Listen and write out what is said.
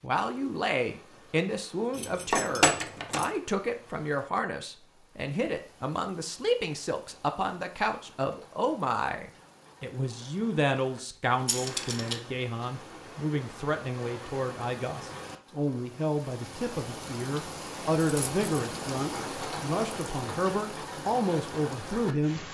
While you lay in the swoon of terror, I took it from your harness and hid it among the sleeping silks upon the couch of Omai. It was you then, old scoundrel, demanded Gahan, moving threateningly toward Aigos. Only held by the tip of his ear, uttered a vigorous grunt, rushed upon Herbert, almost overthrew him,